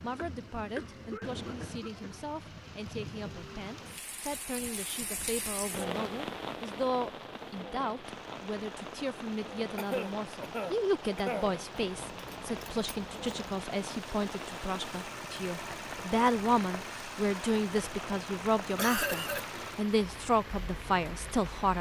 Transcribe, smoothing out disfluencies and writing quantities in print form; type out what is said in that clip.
Mavra departed, and Ploshkin, seating himself and taking up a pen, sat turning the sheet of paper over and over, as though in doubt whether to tear from it yet another morsel. "You look at that boy's face," said Ploshkin to Chichikov as he pointed to Proshka. "To you, bad woman, we're doing this because you robbed your master." And they struck up the fire still hotter.